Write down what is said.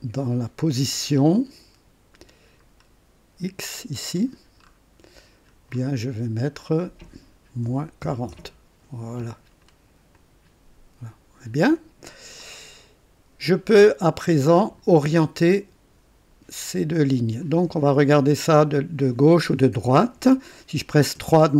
dans la position X ici, bien je vais mettre moins 40. Voilà. Voilà. On est bien. Je peux à présent orienter ces deux lignes. Donc on va regarder ça de gauche ou de droite. Si je presse 3